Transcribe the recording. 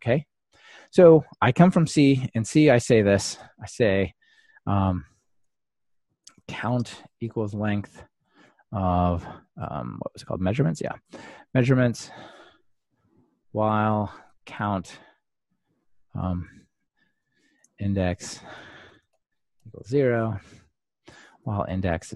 okay? So I come from C, and C, I say this. I say count equals length of, what was it called, measurements? Yeah, measurements while count index equals 0, while index